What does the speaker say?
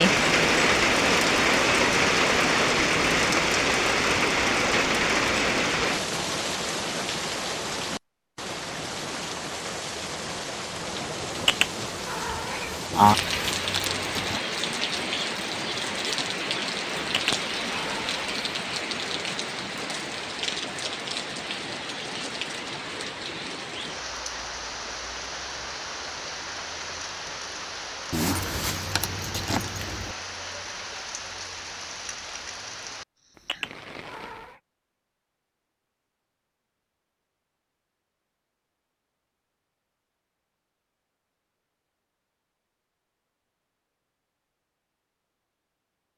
(no speech)